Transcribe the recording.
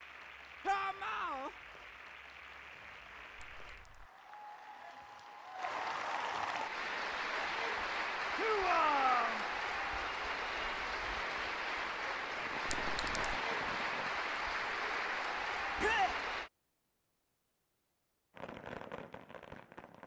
Come on!